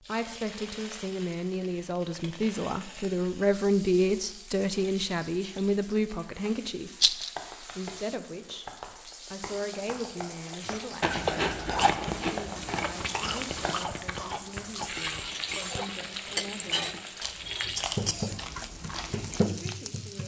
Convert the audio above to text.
I expected to have seen a man nearly as old as Methuselah, with a reverend beard, dirty and shabby, and with a blue pocket handkerchief. Instead of which, I saw a gay-looking man of middle-aged age, keen black eyes, and good style servant of medium appearance, both in dress and manner.